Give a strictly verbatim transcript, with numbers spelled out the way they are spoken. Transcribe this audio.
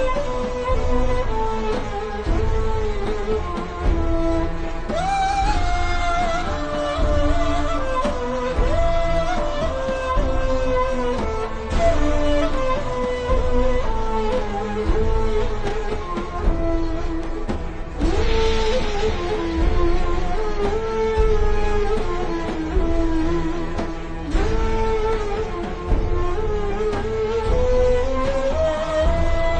(no speech)